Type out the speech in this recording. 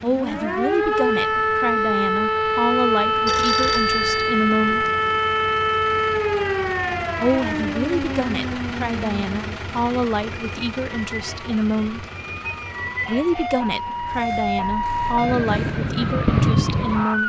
"Oh, have you really begun it?" cried Diana, all alight with eager interest in a moment. "Oh, have you really begun it?" cried Diana, all alight with eager interest in a moment. "Really begun it?" cried Diana, all alight with eager interest in a moment.